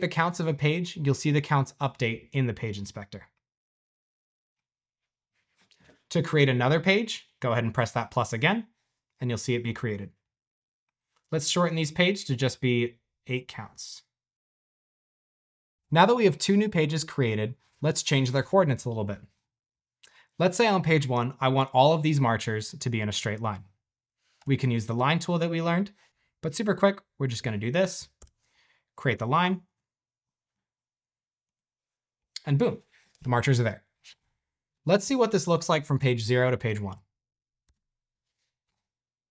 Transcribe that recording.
the counts of a page, you'll see the counts update in the page inspector. To create another page, go ahead and press that plus again, and you'll see it be created. Let's shorten these pages to just be 8 counts. Now that we have 2 new pages created, let's change their coordinates a little bit. Let's say on page 1, I want all of these marchers to be in a straight line. We can use the line tool that we learned, but super quick, we're just going to do this, create the line, and boom, the marchers are there. Let's see what this looks like from page 0 to page 1.